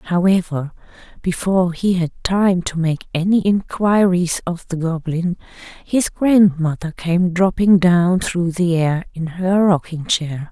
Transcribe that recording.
However, before he had time to make any inquiries of the goblin, his grandmother came dropping down through the air in her rocking chair.